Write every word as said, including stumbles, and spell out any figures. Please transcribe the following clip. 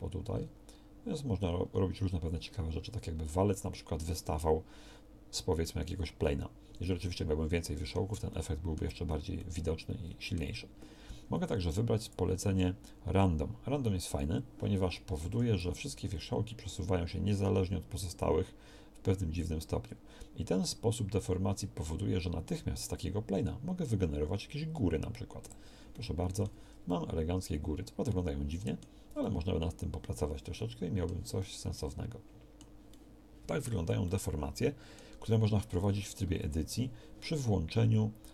o tutaj. Więc można ro robić różne pewne ciekawe rzeczy, tak jakby walec na przykład wystawał z powiedzmy jakiegoś plana. Jeżeli oczywiście miałbym więcej wierzchołków, ten efekt byłby jeszcze bardziej widoczny i silniejszy. Mogę także wybrać polecenie Random. Random jest fajny, ponieważ powoduje, że wszystkie wierzchołki przesuwają się niezależnie od pozostałych w pewnym dziwnym stopniu. I ten sposób deformacji powoduje, że natychmiast z takiego plana mogę wygenerować jakieś góry na przykład. Proszę bardzo, mam eleganckie góry. Co prawda wyglądają dziwnie, ale można by nad tym popracować troszeczkę i miałbym coś sensownego. Tak wyglądają deformacje, które można wprowadzić w trybie edycji przy włączeniu